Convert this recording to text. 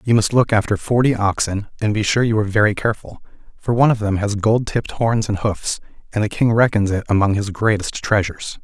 You must look after 40 oxen, and be sure you are very careful, for one of them has gold-tipped horns and hoofs, and the king reckons it among his greatest treasures.